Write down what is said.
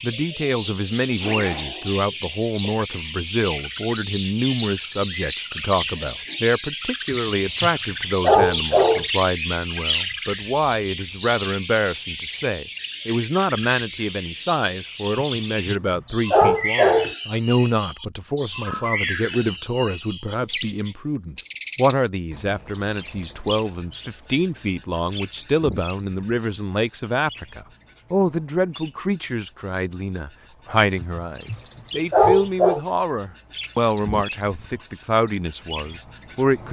The details of his many voyages throughout the whole north of Brazil afforded him numerous subjects to talk about. "They are particularly attractive to those animals," replied Manuel, "but why, it is rather embarrassing to say. It was not a manatee of any size, for it only measured about 3 feet long. I know not, but to force my father to get rid of Torres would perhaps be imprudent. What are these after manatees 12 and 15 feet long, which still abound in the rivers and lakes of Africa?" "Oh, the dreadful creatures!" cried Lina, hiding her eyes. "They fill me with horror." Well remarked how thick the cloudiness was, for it could